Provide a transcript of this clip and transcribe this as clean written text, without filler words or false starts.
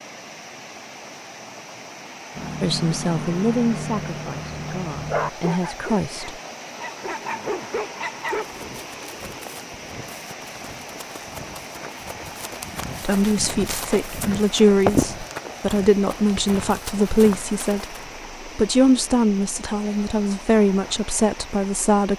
Offers himself a living sacrifice to God and has Christ. Under his feet thick and luxurious, but I did not mention the fact to the police, he said. But you understand, Mr. Tarling, that I was very much upset by the sad